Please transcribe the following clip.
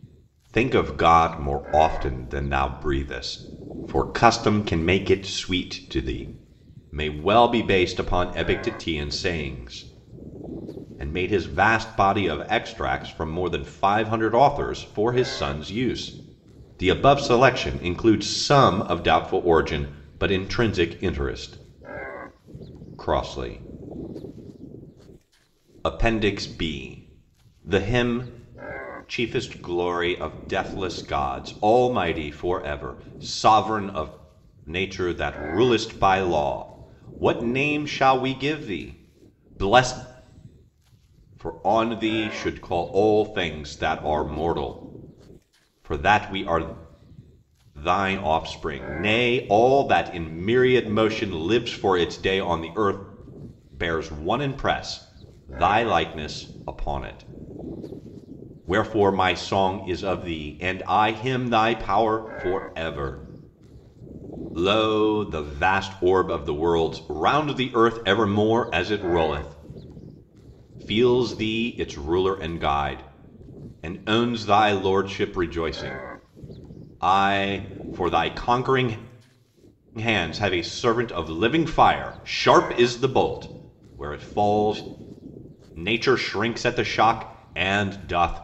Think of God more often than thou breathest, for custom can make it sweet to thee. May well be based upon Epictetean sayings, and made his vast body of extracts from more than 500 authors for his son's use. The above selection includes some of doubtful origin but intrinsic interest. Crossley. Appendix B. The hymn, Chiefest glory of deathless gods, almighty forever, sovereign of nature that rulest by law, what name shall we give thee? Blessed, for on thee should call all things that are mortal, for that we are thine offspring. Nay, all that in myriad motion lives for its day on the earth bears one impress, thy likeness upon it. Wherefore my song is of thee, and I hymn thy power forever. Lo, the vast orb of the worlds, round the earth evermore as it rolleth, feels thee its ruler and guide, and owns thy lordship rejoicing. I, for thy conquering hands, have a servant of living fire. Sharp is the bolt. Where it falls, nature shrinks at the shock, and doth